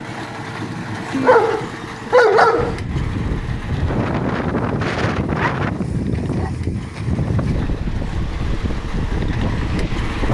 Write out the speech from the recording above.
(no speech)